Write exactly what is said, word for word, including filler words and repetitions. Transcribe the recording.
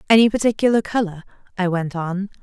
Any particular colour? I went on.